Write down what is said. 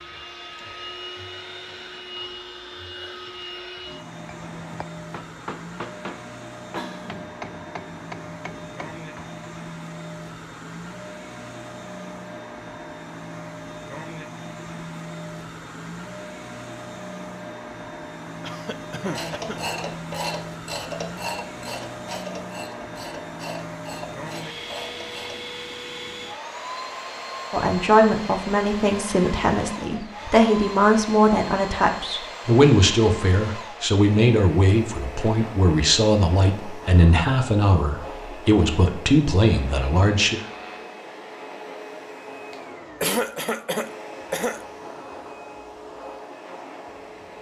For enjoyment of many things simultaneously, that he demands more than other types. The wind was still fair, so we made our way for the point where we saw the light, and in half an hour, it was but too plain that a large ship.